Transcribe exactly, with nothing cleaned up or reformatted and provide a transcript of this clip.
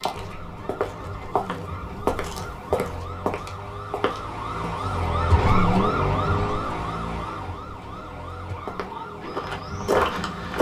(no speech)